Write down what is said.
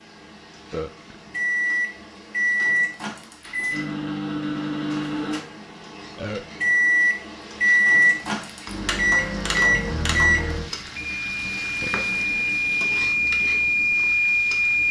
But